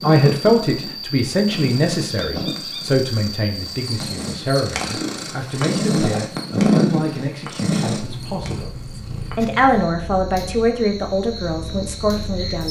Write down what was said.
I had felt it to be essentially necessary, so to maintain the dignity of the ceremony, as to make it appear as unlike an execution as possible. And Eleanor, followed by 2 or 3 of the older girls, went scornfully down